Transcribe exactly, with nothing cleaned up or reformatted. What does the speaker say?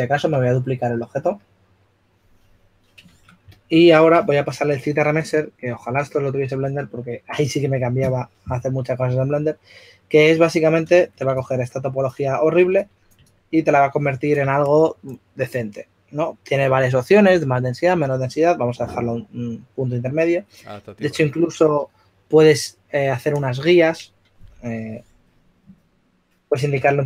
En este caso me voy a duplicar el objeto. Y ahora voy a pasarle el Cite Remesser, que ojalá esto lo tuviese Blender, porque ahí sí que me cambiaba a hacer muchas cosas en Blender, que es básicamente, te va a coger esta topología horrible y te la va a convertir en algo decente, ¿no? Tiene varias opciones, más densidad, menos densidad, vamos a dejarlo un, un punto intermedio. Ah, de hecho, incluso puedes eh, hacer unas guías, eh, puedes indicarle